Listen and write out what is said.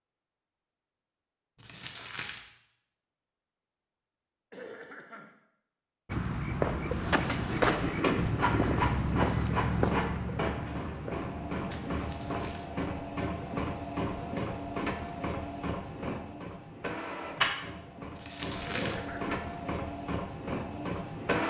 (no speech)